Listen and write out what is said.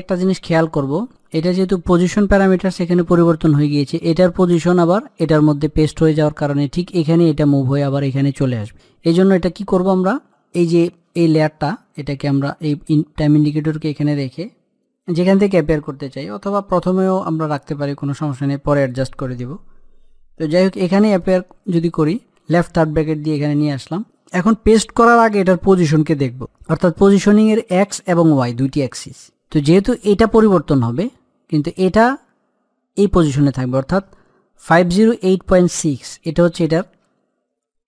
একটা জিনিস খেয়াল করব, এটা যেহেতু পজিশন প্যারামিটার সেখানে পরিবর্তন হয়ে গিয়েছে, এটার পজিশন আবার এটার মধ্যে পেস্ট হয়ে যাওয়ার কারণে ঠিক এখানে এটা মুভ হয়ে আবার এখানে চলে আসবে। এই জন্য এটা কি করব আমরা, এই যে এই লেয়ারটা এটাকে আমরা এই টাইম ইন্ডিকেটরকে এখানে রেখে যেখান থেকে অ্যাপিয়ার করতে চাই, অথবা প্রথমেও আমরা রাখতে পারি, কোনো সমস্যা নেই, পরে অ্যাডজাস্ট করে দিব। তো যাই হোক এখানে অ্যাপিয়ার যদি করি, লেফট থার্ড ব্র্যাকেট দিয়ে এখানে নিয়ে আসলাম। এখন পেস্ট করার আগে এটার পজিশনকে দেখব, অর্থাৎ পজিশনিং এর এক্স এবং ওয়াই দুইটি অ্যাক্সিস। তো যেহেতু এটা পরিবর্তন হবে কিন্তু এটা এই পজিশনে থাকবে, অর্থাৎ 508.6 এটা হচ্ছে এটার